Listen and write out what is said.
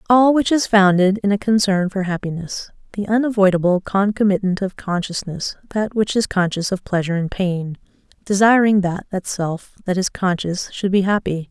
all which is founded in a concern for happiness, the unavoidable concomitant of consciousness, that which is conscious of pleasure and pain, desiring that self that is conscious should be happy.